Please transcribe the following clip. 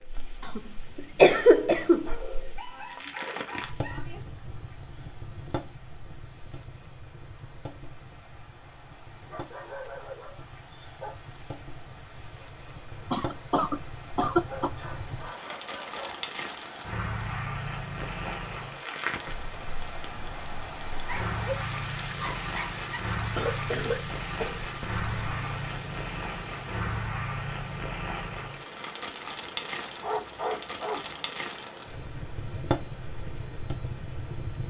(no speech)